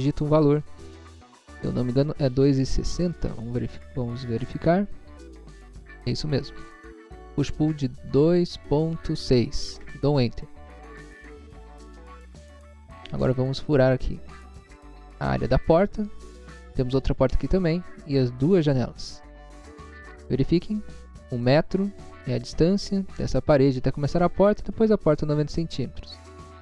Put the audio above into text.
digita um valor. Se eu não me engano é 2,60. Vamos verificar. É isso mesmo. Push pull de 2,6. Dou Enter. Agora vamos furar aqui a área da porta. Temos outra porta aqui também. E as duas janelas. Verifiquem. 1 metro é a distância dessa parede até começar a porta. Depois a porta 90 centímetros.